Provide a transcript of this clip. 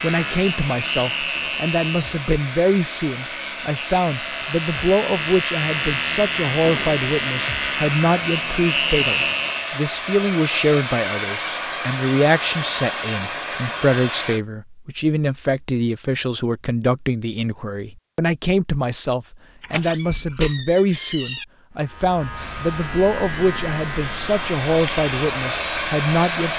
When I came to myself, and that must have been very soon, I found that the blow of which I had been such a horrified witness had not yet proved fatal. This feeling was shared by others, and a reaction set in Frederick's favor, which even affected the officials who were conducting the inquiry. When I came to myself, and that must have been very soon, I found that the blow of which I had been such a horrified witness had not yet